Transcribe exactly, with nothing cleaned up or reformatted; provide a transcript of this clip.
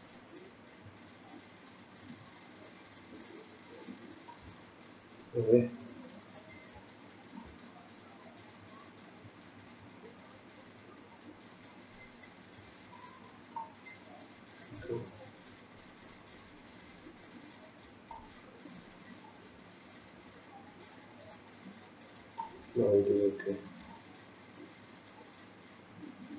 Oke. Oke.